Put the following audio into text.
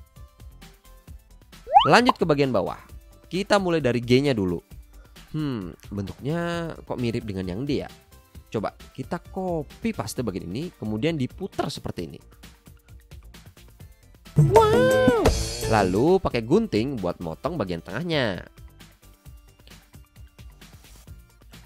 Lanjut ke bagian bawah. Kita mulai dari G-nya dulu. Bentuknya kok mirip dengan yang D ya? Coba kita copy paste bagian ini, kemudian diputar seperti ini. Wow. Lalu pakai gunting buat motong bagian tengahnya.